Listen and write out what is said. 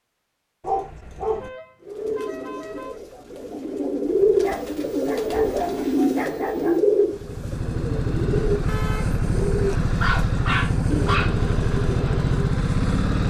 (no speech)